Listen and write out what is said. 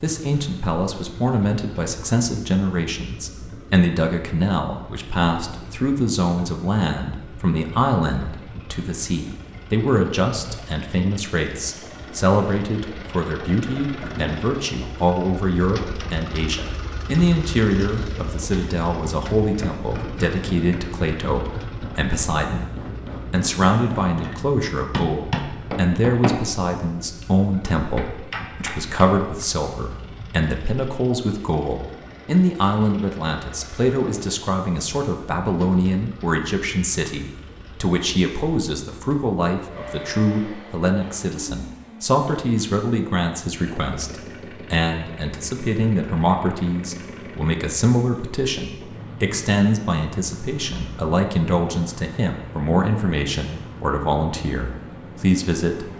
This ancient palace was ornamented by successive generations, and they dug a canal which passed through the zones of land from the island to the sea. They were a just and famous race, celebrated for their beauty and virtue all over Europe and Asia. In the interior of the citadel was a holy temple dedicated to Cleito and Poseidon, and surrounded by an enclosure of gold. And there was Poseidon's own temple, which was covered with silver, and the pinnacles with gold. In the island of Atlantis, Plato is describing a sort of Babylonian or Egyptian city, to which he opposes the frugal life of the true Hellenic citizen. Socrates readily grants his request, and, anticipating that Hermocrates will make a similar petition, extends by anticipation a like indulgence to him. For more information or to volunteer, please visit